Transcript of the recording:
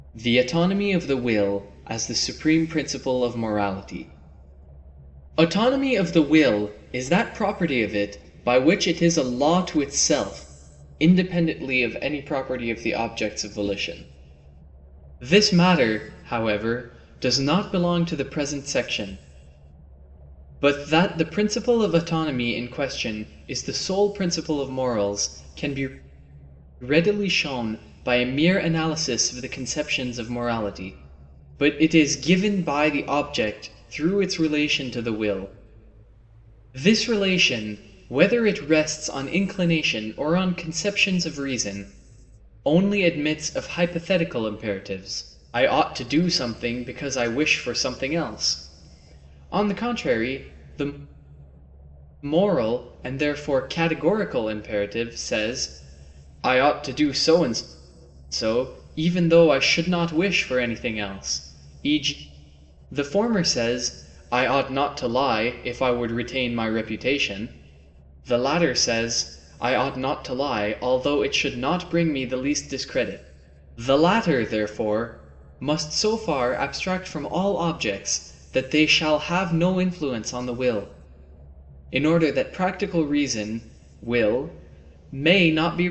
The autonomy of the will as the supreme principle of morality. Autonomy of the will is that property of it by which it is a law to itself, independently of any property of the objects of volition. This matter, however, does not belong to the present section, but that the principle of autonomy in question is the sole principle of morals can be readily shown by a mere analysis of the conceptions of morality, but it is given by the object through its relation to the will. This relation, whether it rests on inclination or on conceptions of reason, only admits of hypothetical imperatives. I ought to do something because I wish for something else. On the contrary, the moral and therefore categorical imperative says, I ought to do so and so, even though I should not wish for anything else. E.g., the former says, I ought not to lie if I would retain my reputation. The latter says, I ought not to lie although it should not bring me the least discredit. The latter, therefore, must so far abstract from all objects that they shall have no influence on the will, in order that practical reason, will, may not be